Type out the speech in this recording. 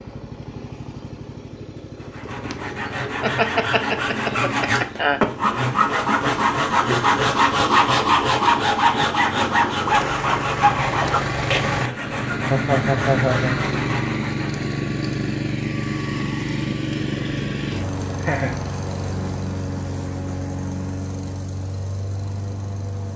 (no speech)